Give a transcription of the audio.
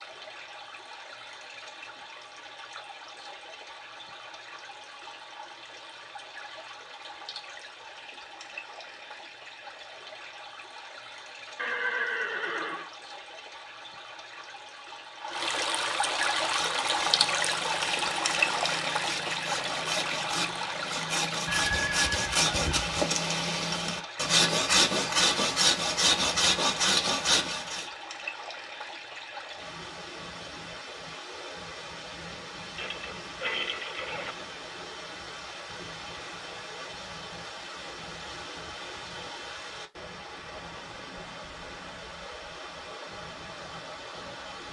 (no speech)